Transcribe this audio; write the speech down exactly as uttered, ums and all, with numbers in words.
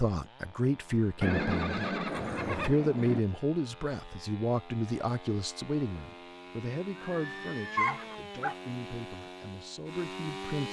thought, a great fear came upon him, a fear that made him hold his breath as he walked into the oculist's waiting room, where the heavy carved furniture, the dark green paper, and the sober-hued prints